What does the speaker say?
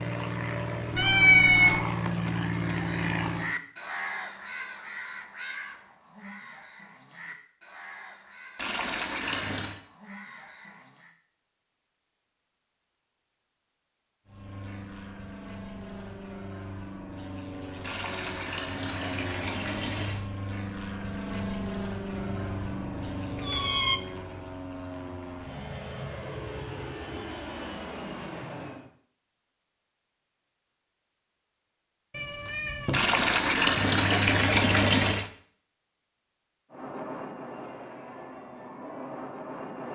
(no speech)